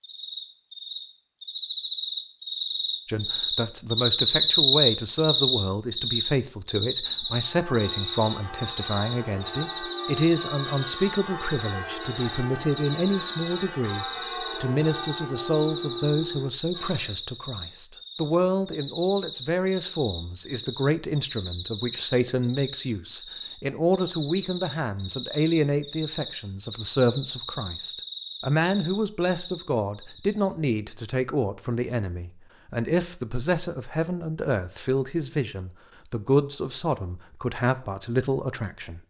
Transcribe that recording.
that the most effectual way to serve the world is to be faithful to it by separating from and testifying against it. It is an unspeakable privilege to be permitted in any small degree to minister to the souls of those who are so precious to Christ. The world in all its various forms is the great instrument of which Satan makes use in order to weaken the hands and alienate the affections of the servants of Christ. A man who was blessed of God did not need to take aught from the enemy, and if the possessor of heaven and earth filled his vision, the goods of Sodom could have but little attraction.